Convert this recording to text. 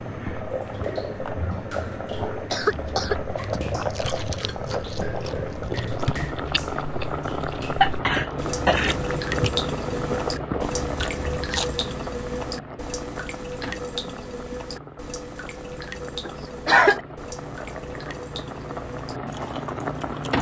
(no speech)